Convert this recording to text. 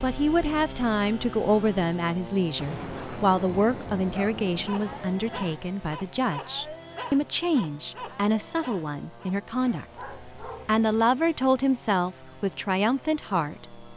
but he would have time to go over them at his leisure, while the work of interrogation was undertaken by the judge. There came a change, and a subtle one, in her conduct, and the lover told himself with triumphant heart